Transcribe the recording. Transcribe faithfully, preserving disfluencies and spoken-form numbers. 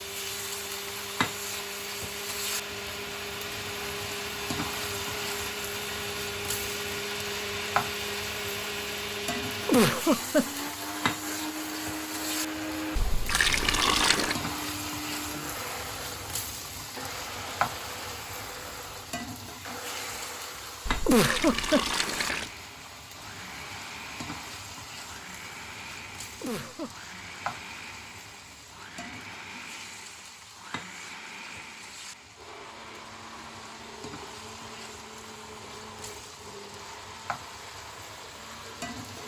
(no speech)